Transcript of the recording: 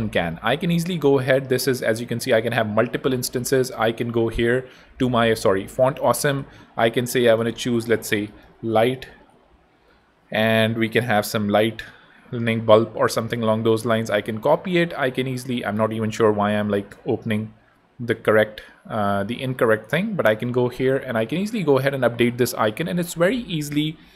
can. I can easily go ahead. This is, as you can see, I can have multiple instances. I can go here to my, font awesome. I can say I want to choose, let's say, light, and we can have some lightning bulb or something along those lines. I can copy it. I can easily, I'm not even sure why I'm like opening the incorrect thing, but I can go here and I can easily go ahead and update this icon, and it's very easily